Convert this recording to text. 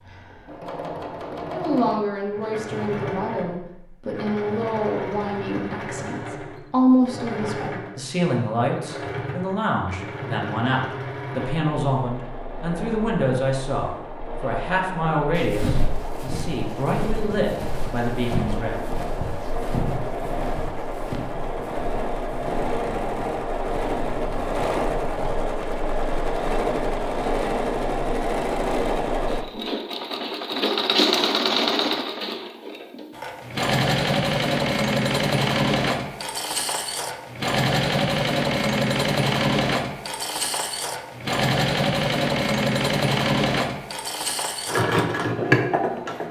No longer in roistering bravado, but in low, rhyming accents, almost a whisper. Ceiling lights in the lounge. That went out. The panels opened, and through the windows I saw, for a half-mile radius, the sea brightly lit by the beacon's red.